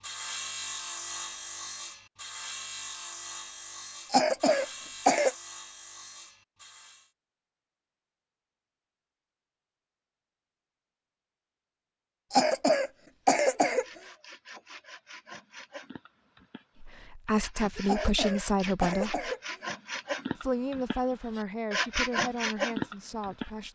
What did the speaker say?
asked Tephany, pushing aside her bundle. Flinging the feather from her hair, she put her head on her hands and sobbed passionately.